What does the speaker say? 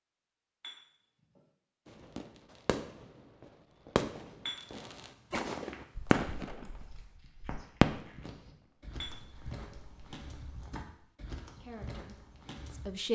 Character of